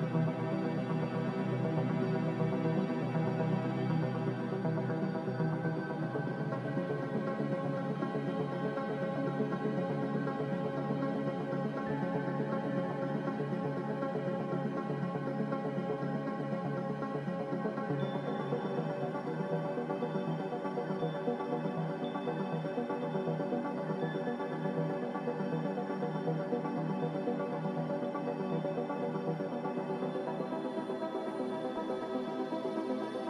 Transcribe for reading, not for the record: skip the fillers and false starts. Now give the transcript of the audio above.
(no speech)